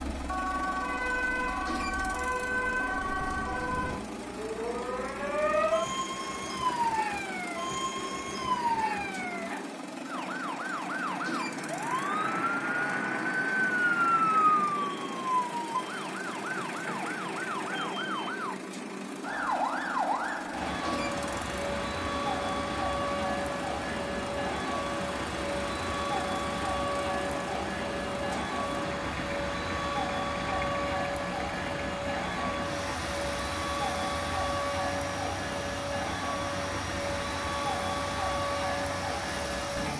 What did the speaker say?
(no speech)